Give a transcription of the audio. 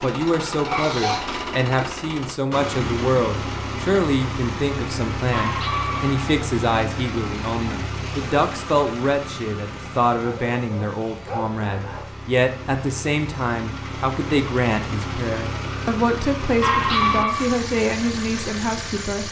But you are so clever and have seen so much of the world. Surely you can think of some plan. And he fixed his eyes eagerly on them. The ducks felt wretched at the thought of abandoning their old comrade. Yet, at the same time, how could they grant his prayer? Of what took place between Don Quixote and his niece and housekeeper,